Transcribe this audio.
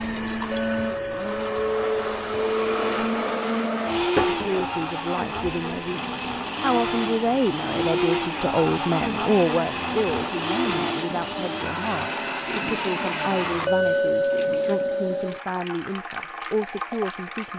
Of life within their reach. How often do they marry their daughters to old men, or worse still, to young men without heads or hearts, to tickle some idle vanity, strengthen some family interest, or secure some secret